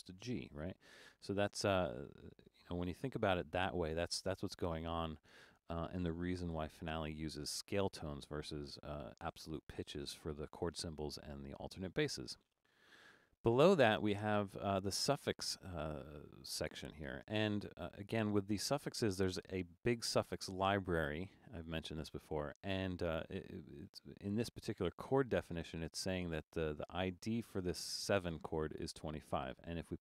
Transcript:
to G, right? So that's, when you think about it that way, that's what's going on, and the reason why Finale uses scale tones versus absolute pitches for the chord symbols and the alternate basses. Below that, we have the suffix section here. And again, with the suffixes, there's a big suffix library. I've mentioned this before. And it's in this particular chord definition, it's saying that the ID for this 7 chord is 25. And if we